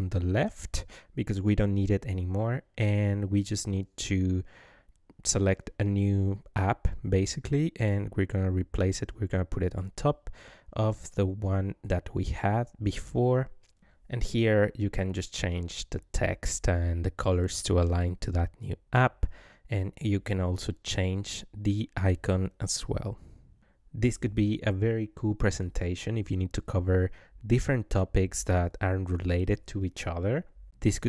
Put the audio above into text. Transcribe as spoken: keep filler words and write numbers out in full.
on the left because we don't need it anymore, and we just need to select a new app basically, and we're going to replace it. We're going to put it on top of the one that we had before, and here you can just change the text and the colors to align to that new app, and you can also change the icon as well. This could be a very cool presentation if you need to cover different topics that aren't related to each other. This could